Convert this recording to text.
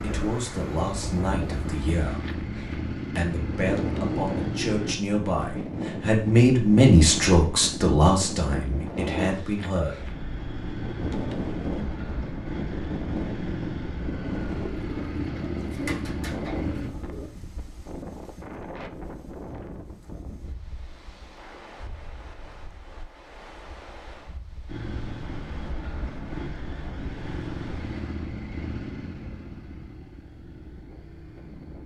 It was the last night of the year, and the bell upon the church nearby had made many strokes the last time it had been heard.